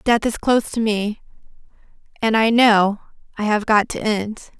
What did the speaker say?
Death is close to me, and I know I have got to end.